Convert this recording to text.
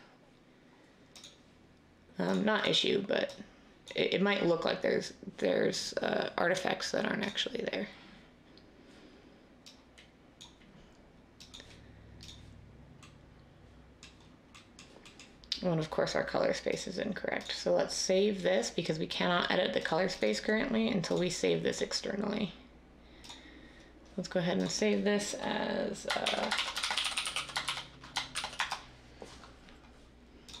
Not issue, but it might look like there's artifacts that aren't actually there. And of course our color space is incorrect. So let's save this because we cannot edit the color space currently until we save this externally. Let's go ahead and save this as